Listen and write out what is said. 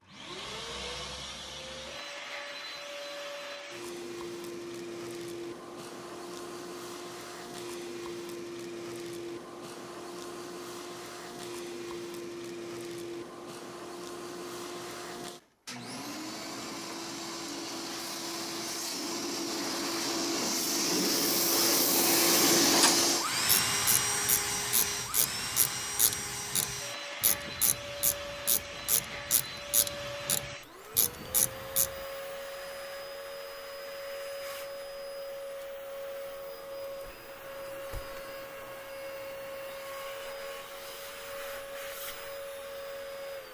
(no speech)